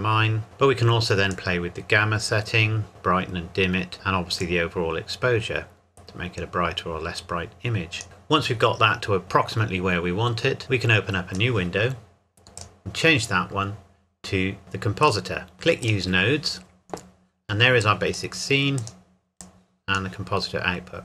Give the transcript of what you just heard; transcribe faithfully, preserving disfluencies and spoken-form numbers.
mine, but we can also then play with the gamma setting, brighten and dim it, and obviously the overall exposure to make it a brighter or less bright image. Once we've got that to approximately where we want it, we can open up a new window and change that one to the compositor. Click Use Nodes, and there is our basic scene and the compositor output.